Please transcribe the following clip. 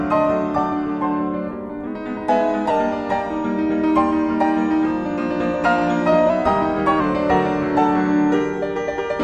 (no speech)